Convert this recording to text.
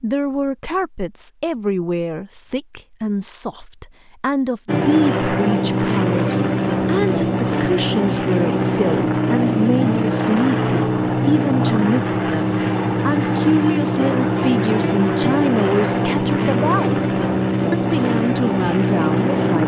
There were carpets everywhere, thick and soft, and of deep rich colors, and the cushions were of silk and made you sleepy even to look at them, and curious little figures in china were scattered about, and began to run down the side